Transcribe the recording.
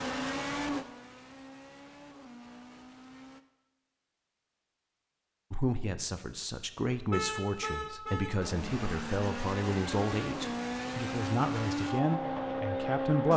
whom he had suffered such great misfortunes, and because Antipater fell upon him in his old age. He was not raised again, and Captain Blood